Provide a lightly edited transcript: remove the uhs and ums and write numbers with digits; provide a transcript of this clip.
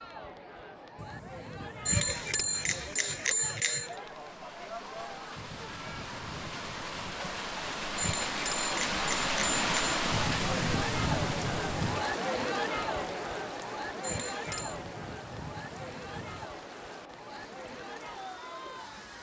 (no speech)